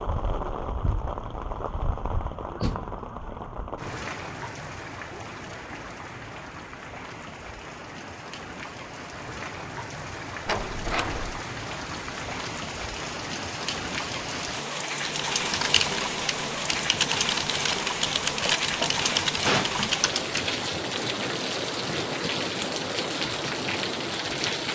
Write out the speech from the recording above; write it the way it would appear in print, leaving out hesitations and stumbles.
(no speech)